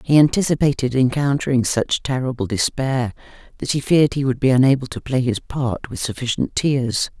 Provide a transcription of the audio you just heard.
He anticipated encountering such terrible despair that he feared he would be unable to play his part with sufficient tears.